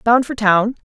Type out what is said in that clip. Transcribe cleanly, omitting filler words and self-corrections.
Bound for town.